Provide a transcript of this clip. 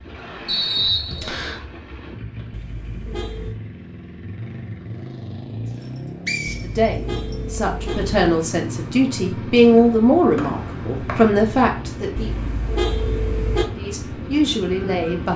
Today, such paternal sense of duty being all the more remarkable from the fact that these usually lay but